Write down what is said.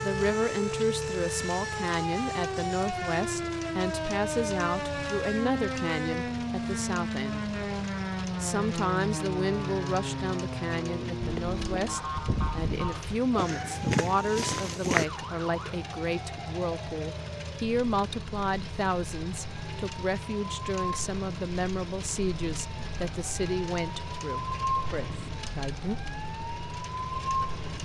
The river enters through a small canyon at the northwest and passes out through another canyon at the south end. Sometimes the wind will rush down the canyon at the northwest, and in a few moments the waters of the lake are like a great whirlpool. Here multiplied thousands took refuge during some of the memorable sieges that the city went through. Chris.